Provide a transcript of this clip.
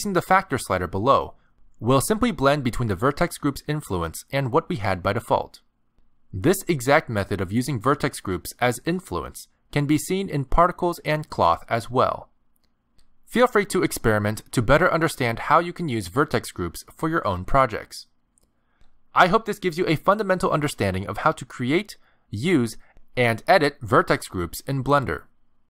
the factor slider below, we'll simply blend between the vertex group's influence and what we had by default. This exact method of using vertex groups as influence can be seen in particles and cloth as well. Feel free to experiment to better understand how you can use vertex groups for your own projects. I hope this gives you a fundamental understanding of how to create, use, and edit vertex groups in Blender.